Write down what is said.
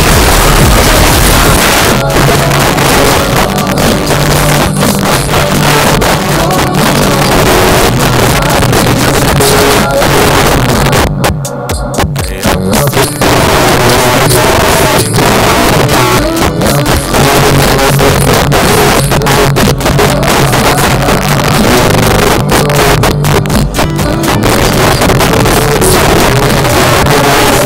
(no speech)